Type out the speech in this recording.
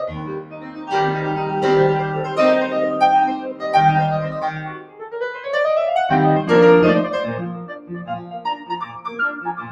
(no speech)